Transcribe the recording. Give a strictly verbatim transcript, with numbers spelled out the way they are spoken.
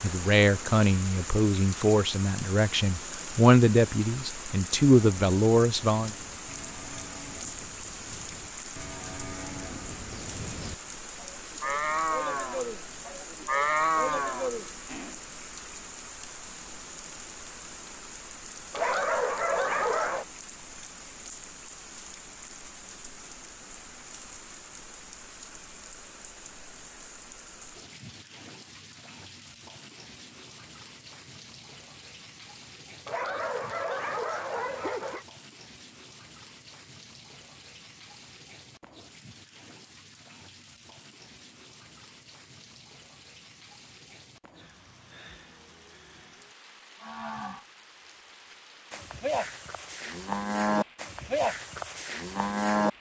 With rare cunning, the opposing force in that direction, one of the deputies and two of the valorous volunteers. Yeah.